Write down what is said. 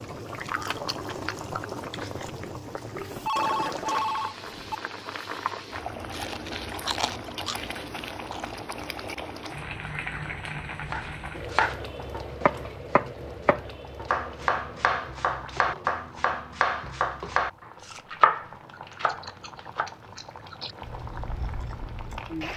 (no speech)